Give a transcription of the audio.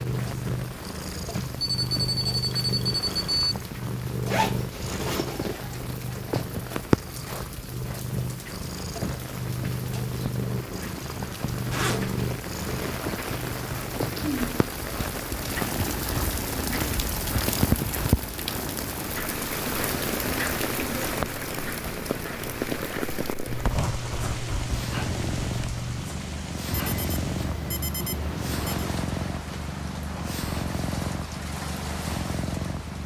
(no speech)